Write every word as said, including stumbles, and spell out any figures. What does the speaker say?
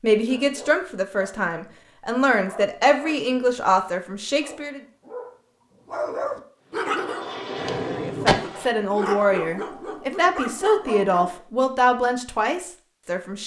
Maybe he gets drunk for the first time and learns that every English author from Shakespeare to... said an old warrior. If that be so, Theodulf, wilt thou blench twice? They're from